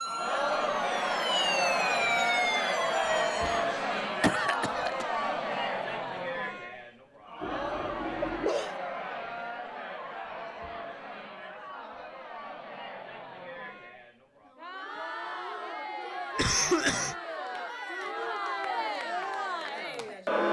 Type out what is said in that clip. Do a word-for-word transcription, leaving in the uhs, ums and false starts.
(no speech)